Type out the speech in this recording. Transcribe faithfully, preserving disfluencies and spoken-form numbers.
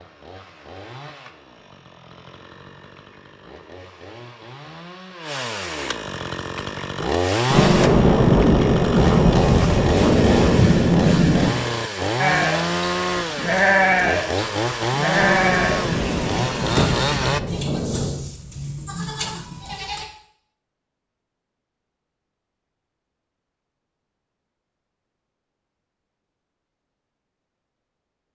(no speech)